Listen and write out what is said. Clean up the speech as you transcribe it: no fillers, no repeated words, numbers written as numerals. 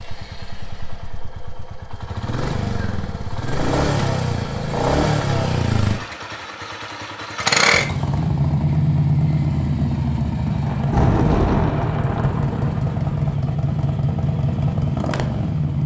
(no speech)